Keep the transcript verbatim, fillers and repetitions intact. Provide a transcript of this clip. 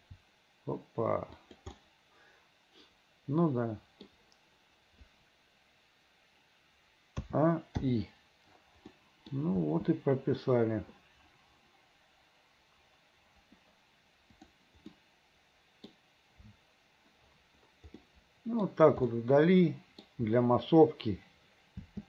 Опа. Ну да. А, И. Ну вот и прописали. Ну вот так вот вдали для массовки